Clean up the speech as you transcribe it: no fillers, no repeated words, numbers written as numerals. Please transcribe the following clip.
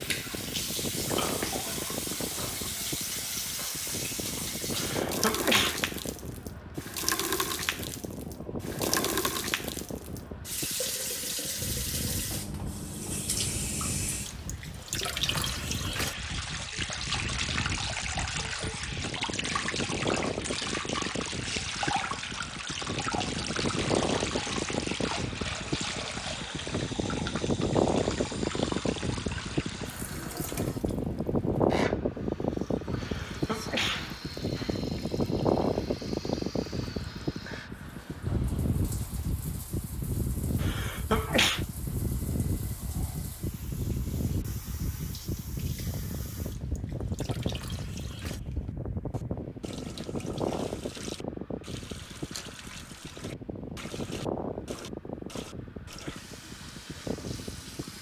(no speech)